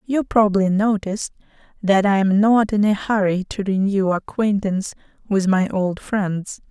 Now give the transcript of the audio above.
You probably noticed that I am not in a hurry to renew acquaintance with my old friends.